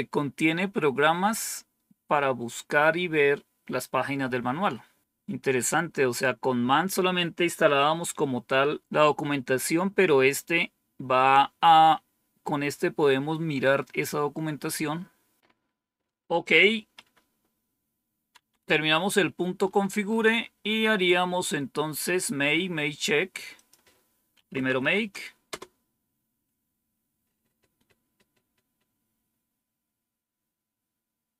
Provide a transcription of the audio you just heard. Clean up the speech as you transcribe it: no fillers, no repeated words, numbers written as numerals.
contiene programas para buscar y ver las páginas del manual. Interesante, o sea, con man solamente instalábamos como tal la documentación, pero con este podemos mirar esa documentación. Ok, terminamos el punto configure y haríamos entonces make check. Primero make.